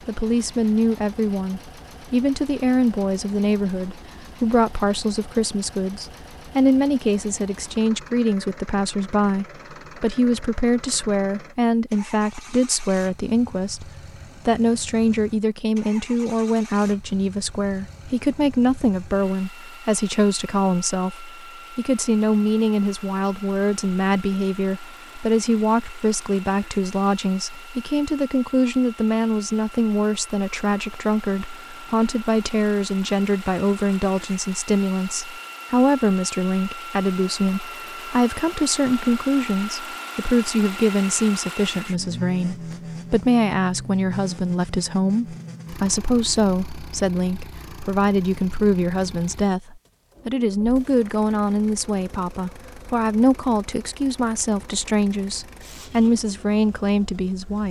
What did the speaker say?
The policeman knew everyone, even to the errand boys of the neighborhood, who brought parcels of Christmas goods, and in many cases had exchanged greetings with the passers-by, but he was prepared to swear, and, in fact, did swear at the inquest, that no stranger either came into or went out of Geneva Square. He could make nothing of Berwin, as he chose to call himself. He could see no meaning in his wild words and mad behavior, but as he walked briskly back to his lodgings, he came to the conclusion that the man was nothing worse than a tragic drunkard, haunted by terrors engendered by overindulgence in stimulants. "However, Mr. Link," added Lucien, "I have come to certain conclusions." "The proofs you have given seem sufficient, Mrs. Vrain. But may I ask when your husband left his home?" "I suppose so," said Link, "provided you can prove your husband's death." "But it is no good going on in this way, Papa, for I have no call to excuse myself to strangers." And Mrs. Vrain claimed to be his wife.